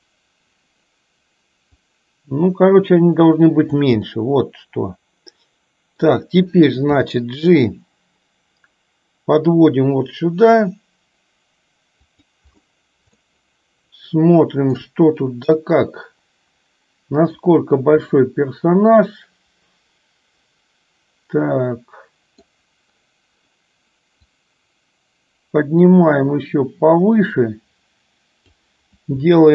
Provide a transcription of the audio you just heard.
Ну, короче, они должны быть меньше. Вот что. Так, теперь, значит, G подводим вот сюда. Смотрим, что тут да как. Насколько большой персонаж. Так. Поднимаем еще повыше. Делаем